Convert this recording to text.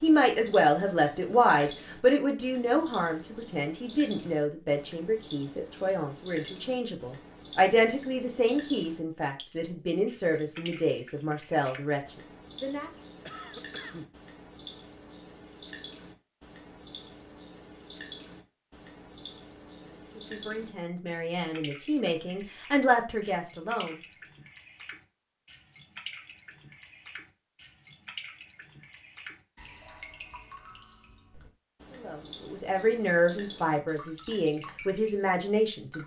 He might as well have left it wide, but it would do no harm to pretend he didn't know the bedchamber keys at Troyon's were interchangeable, identically the same keys, in fact, that had been in service in the days of Marcel the Wretched. To superintend Marianne in the tea-making, and left her guest alone. With every nerve and fibre of his being, with his imagination to